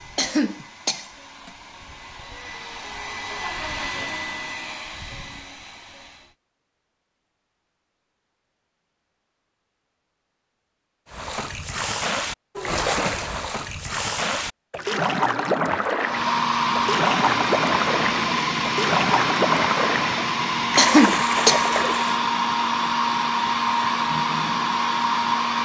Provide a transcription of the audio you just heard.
(no speech)